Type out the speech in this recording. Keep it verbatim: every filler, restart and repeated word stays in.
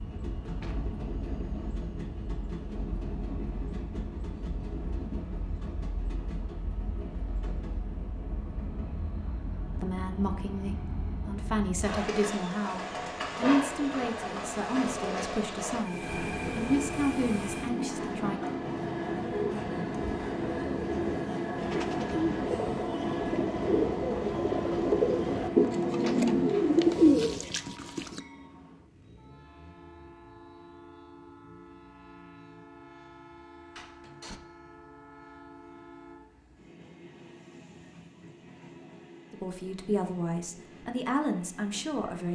The man mockingly. Aunt Fanny set up a dismal howl. An instant later, Sir Honestly was pushed aside, and Miss Calhoun was anxiously trying to... for you to be otherwise, and the Allens, I'm sure, are very